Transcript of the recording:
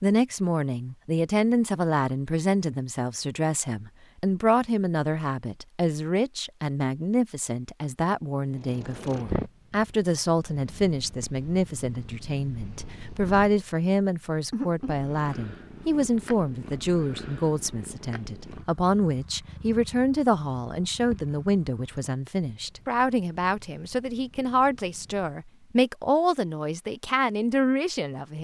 The next morning, the attendants of Aladdin presented themselves to dress him, and brought him another habit, as rich and magnificent as that worn the day before. After the Sultan had finished this magnificent entertainment, provided for him and for his court by Aladdin, he was informed that the jewelers and goldsmiths attended, upon which he returned to the hall and showed them the window which was unfinished. Crowding about him so that he can hardly stir, make all the noise they can in derision of him.